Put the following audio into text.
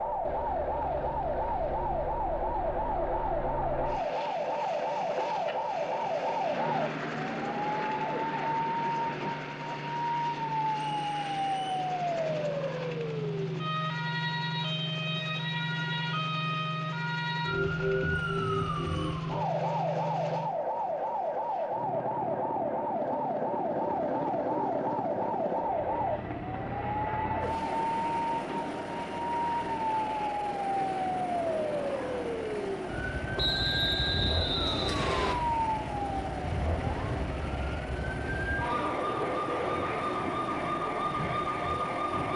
(no speech)